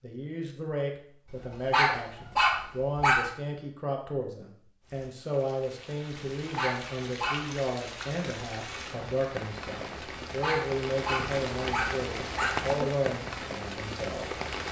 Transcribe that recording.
They used the rake with a measured action, drawing the scanty crop towards them. And so I was fain to leave them under 3 yards and a half of darkening spot, bravely making hay among the trees, all alone by themselves.